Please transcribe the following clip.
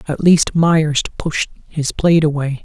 At least Myers pushed his plate away.